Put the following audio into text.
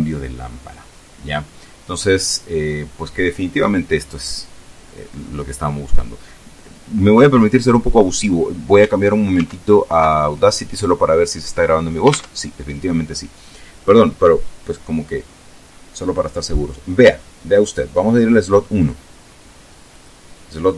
cambio de lámpara, ¿ya? Entonces, pues que definitivamente esto es lo que estábamos buscando. Me voy a permitir ser un poco abusivo. Voy a cambiar un momentito a Audacity solo para ver si se está grabando mi voz. Sí, definitivamente sí. Perdón, pero pues como que solo para estar seguros. Vea usted. Vamos a ir al slot 1. Slot